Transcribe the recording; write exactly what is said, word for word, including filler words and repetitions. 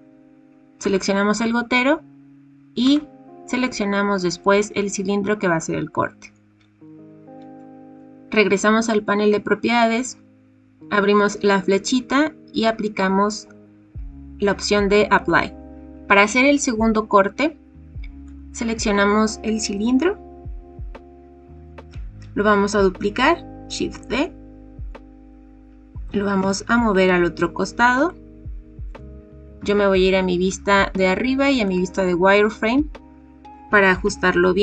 Seleccionamos el gotero y seleccionamos después el cilindro que va a ser el corte. Regresamos al panel de propiedades, abrimos la flechita y aplicamos la opción de Apply. Para hacer el segundo corte, seleccionamos el cilindro, lo vamos a duplicar, Shift D, lo vamos a mover al otro costado. Yo me voy a ir a mi vista de arriba y a mi vista de wireframe para ajustarlo bien.